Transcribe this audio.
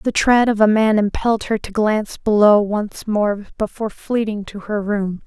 The tread of a man impelled her to glance below once more before fleeing to her room.